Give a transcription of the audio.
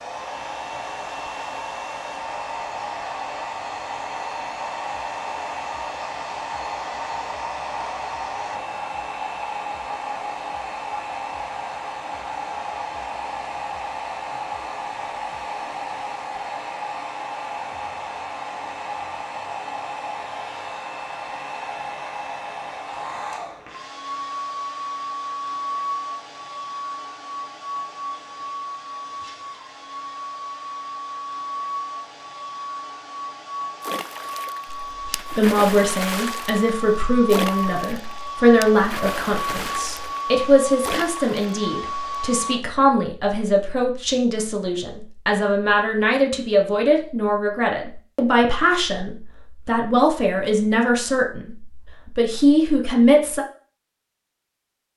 The mob were saying, as if reproving one another for their lack of confidence. It was his custom, indeed, to speak calmly of his approaching disillusion, as of a matter neither to be avoided nor regretted. By passion, that welfare is never certain, but he who commits